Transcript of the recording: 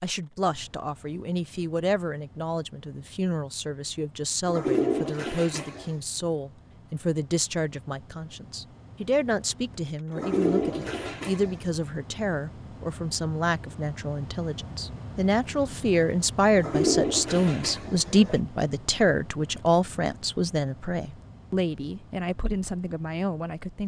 I should blush to offer you any fee whatever in acknowledgement of the funeral service you have just celebrated for the repose of the king's soul, and for the discharge of my conscience." She dared not speak to him, nor even look at him, either because of her terror, or from some lack of natural intelligence. The natural fear inspired by such stillness was deepened by the terror to which all France was then a prey. "Lady," and I put in something of my own when I could think